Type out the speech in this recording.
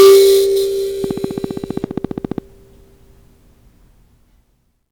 (no speech)